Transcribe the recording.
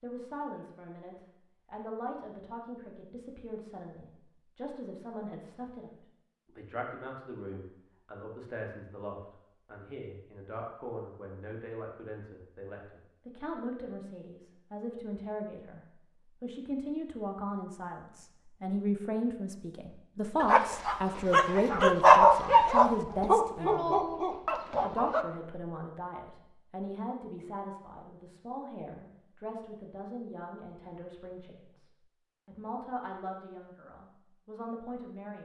There was silence for a minute, and the light of the talking cricket disappeared suddenly, just as if someone had snuffed it out. They dragged him out of the room and up the stairs into the loft, and here, in a dark corner where no daylight could enter, they left him. The Count looked at Mercedes, as if to interrogate her, but she continued to walk on in silence, and he refrained from speaking. The fox, after a great deal of coaxing, tried his best to eat him. The doctor had put him on a diet, and he had to be satisfied with a small hare dressed with a dozen young and tender spring chickens. At Malta I loved a young girl, was on the point of marrying